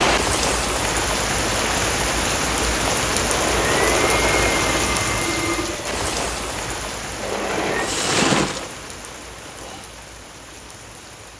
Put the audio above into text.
(no speech)